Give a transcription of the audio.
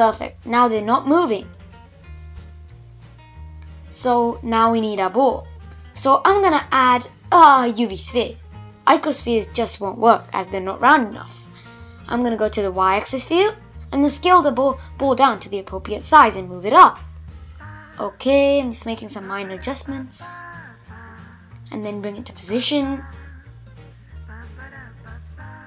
Perfect. Now they're not moving. So now we need our ball. So I'm gonna add a UV sphere. Icospheres just won't work as they're not round enough. I'm gonna go to the y-axis view and then scale the ball down to the appropriate size and move it up. Okay, I'm just making some minor adjustments. And then bring it to position.